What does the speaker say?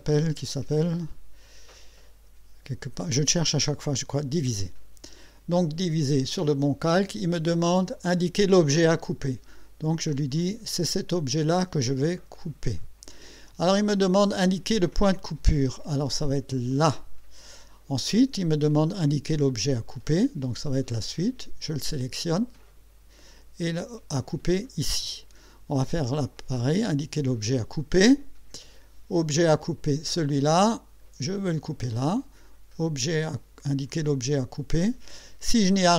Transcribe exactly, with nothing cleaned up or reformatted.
qui s'appelle quelque part, je le cherche à chaque fois, je crois, diviser. Donc diviser sur le bon calque, il me demande indiquer l'objet à couper. Donc je lui dis, c'est cet objet-là que je vais couper. Alors il me demande indiquer le point de coupure, alors ça va être là. Ensuite, il me demande indiquer l'objet à couper, donc ça va être la suite, je le sélectionne, et là, à couper ici. On va faire là pareil, indiquer l'objet à couper. Objet à couper, celui-là, je veux le couper là. Objet à, indiquer l'objet à couper. Si je n'y arrive